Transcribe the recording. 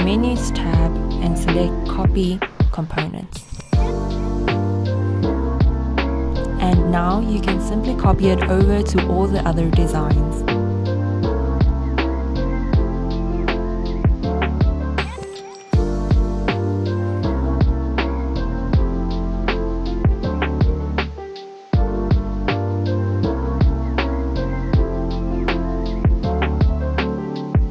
Menus tab and select Copy Components. And now you can simply copy it over to all the other designs.